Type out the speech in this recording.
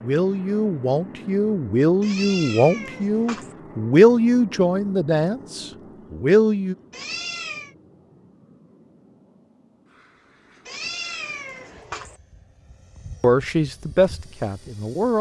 Will you, won't you, will you, won't you? Will you join the dance? Will you? Or she's the best cat in the world.